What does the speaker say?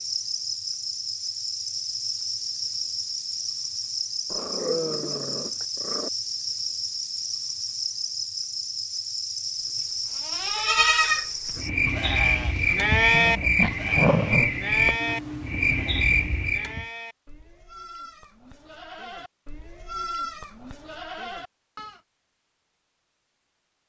(no speech)